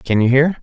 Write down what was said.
Can you hear?